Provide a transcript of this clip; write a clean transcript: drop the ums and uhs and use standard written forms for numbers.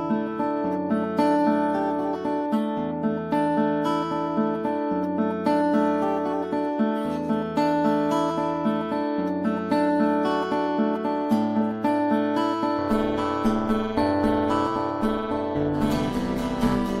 (no speech)